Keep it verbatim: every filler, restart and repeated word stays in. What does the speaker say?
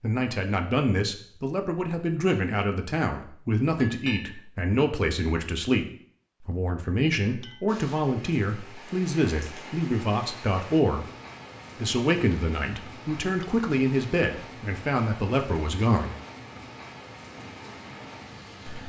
The knight had not done this, the leper would have been driven out of the town, with nothing to eat and no place in which to sleep. For more information, or to volunteer, please visit LibriVox dot org. This awakened the knight, who turned quickly in his bed and found that the leper was gone.